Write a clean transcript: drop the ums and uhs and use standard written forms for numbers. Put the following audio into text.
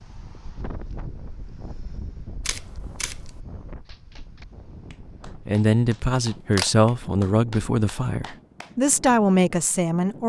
And then deposit herself on the rug before the fire. This dye will make a salmon or